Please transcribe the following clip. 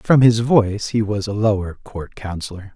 From his voice, he was a lower court counselor.